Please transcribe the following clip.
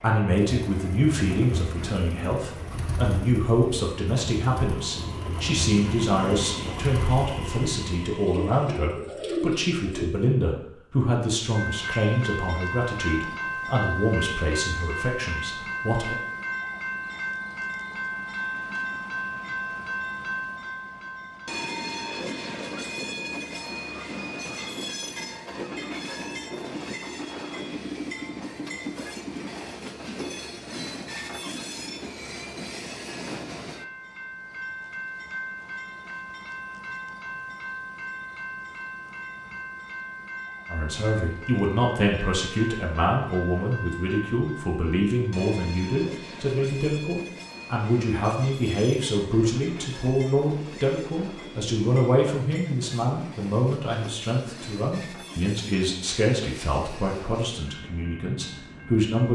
Animated with the new feelings of returning health and new hopes of domestic happiness, she seemed desirous to impart her felicity to all around her, but chiefly to Belinda, who had the strongest claims upon her gratitude and the warmest place in her affections. Clarence Hervey, you would not then persecute a man or woman with ridicule for believing more than you did, said Lady Delacour. And would you have me behave so brutally to poor Lord Delacour as to run away from him in this manner the moment I have strength to run? His scarcely felt by Protestant communicants, whose number